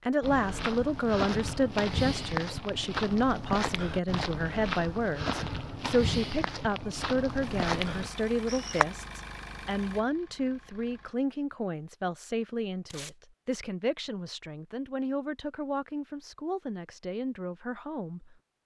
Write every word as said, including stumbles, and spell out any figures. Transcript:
And at last the little girl understood by gestures what she could not possibly get into her head by words. So she picked up the skirt of her gown in her sturdy little fists, and one, two, three clinking coins fell safely into it. This conviction was strengthened when he overtook her walking from school the next day and drove her home.